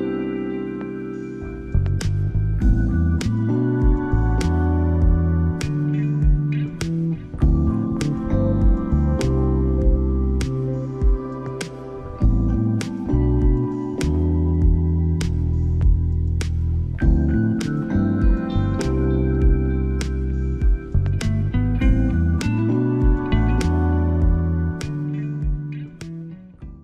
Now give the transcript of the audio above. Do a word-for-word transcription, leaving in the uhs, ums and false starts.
(no speech)